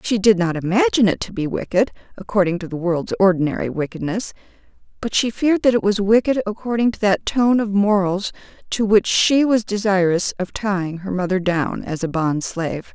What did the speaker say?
She did not imagine it to be wicked, according to the world's ordinary wickedness, but she feared that it was wicked according to that tone of morals to which she was desirous of tying her mother down as a bond slave.